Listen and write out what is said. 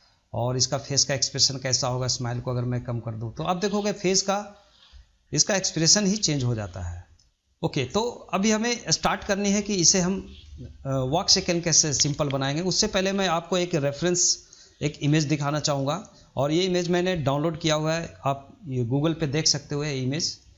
और इसका फेस का एक्सप्रेशन कैसा होगा, स्माइल को अगर मैं कम कर दूँ तो अब देखोगे फेस का इसका एक्सप्रेशन ही चेंज हो जाता है। ओके, तो अभी हमें स्टार्ट करनी है कि इसे हम वॉक सेकेंड कैसे सिंपल बनाएंगे। उससे पहले मैं आपको एक रेफरेंस एक इमेज दिखाना चाहूँगा और ये इमेज मैंने डाउनलोड किया हुआ है, आप ये गूगल पे देख सकते हो ये इमेज।